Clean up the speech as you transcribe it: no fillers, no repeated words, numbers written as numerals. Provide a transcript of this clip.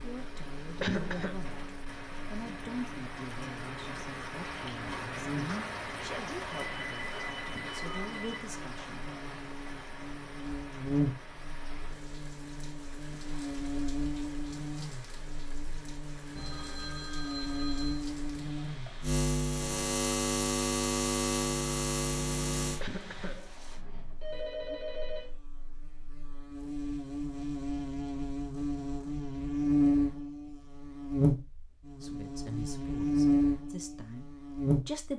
You're told you were right, and I don't think you realize yourself what you are. She did help her afterwards with all the discussion. Just the